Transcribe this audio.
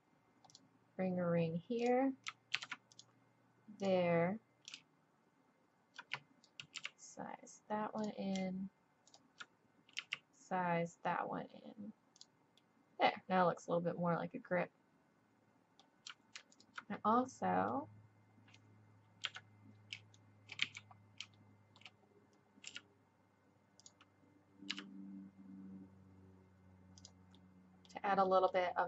bring a ring here, there, size that one in, size that one in. There, now it looks a little bit more like a grip. And also, to add a little bit of